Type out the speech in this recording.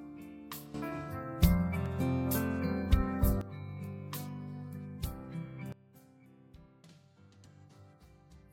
(no speech)